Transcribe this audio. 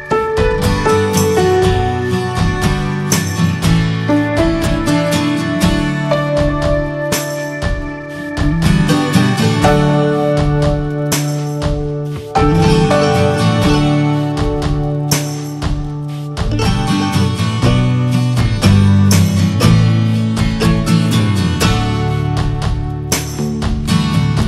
(no speech)